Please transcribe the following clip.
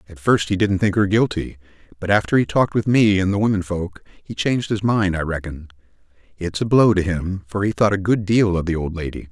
At first he didn't think her guilty, but after he talked with me and the womenfolk, he changed his mind, I reckon. It's a blow to him, for he thought a good deal of the old lady.